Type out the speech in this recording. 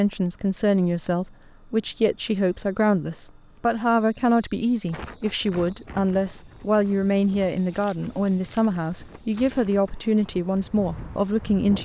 apprehensions concerning yourself, which yet she hopes are groundless. But however cannot be easy, if she would, unless, while you remain here in the garden or in this summer house, you give her the opportunity once more of looking into